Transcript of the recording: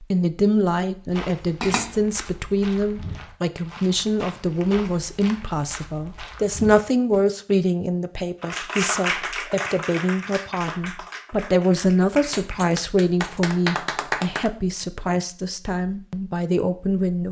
In the dim light and at the distance between them, recognition of the woman was impossible. "There's nothing worth reading in the papers," he said, after begging her pardon. But there was another surprise waiting for me, a happy surprise this time, by the open window.